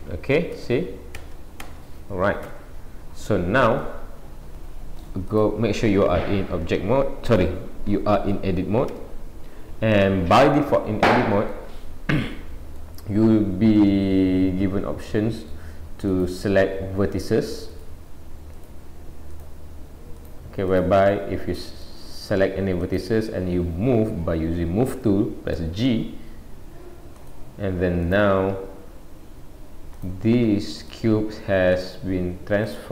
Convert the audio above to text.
Okay, see? All right. So now go make sure you are in object mode. Sorry, you are in edit mode, and by default in edit mode you will be given options to select vertices. Okay, whereby if you select any vertices and you move by using move tool, press G, and then now this cube has been transferred